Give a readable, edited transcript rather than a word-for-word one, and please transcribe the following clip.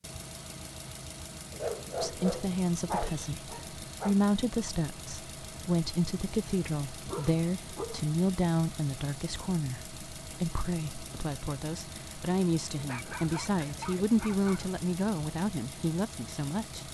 Into the hands of the peasant, remounted the steps, went into the cathedral, there to kneel down in the darkest corner and pray, replied Porthos. But I am used to him, and besides, he wouldn't be willing to let me go without him. He loves me so much.